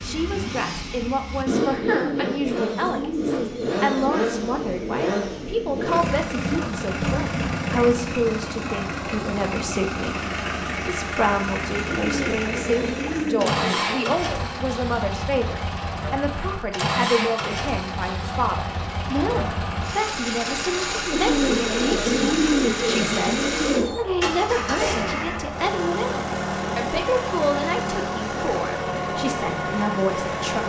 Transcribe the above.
She was dressed in what was for her unusual elegance, and Lawrence wondered why people called Bessy Houghton so plain. "I was foolish to think it would ever suit me. This brown will do for a spring suit." Joyce, the oldest, was the mother's favorite, and the property had been willed to him by his father. "No, Bessy never submitted to anything in beauty," she said, "and I had never mentioned it to anyone else. A bigger fool than I took you for," she said in a voice of triumph.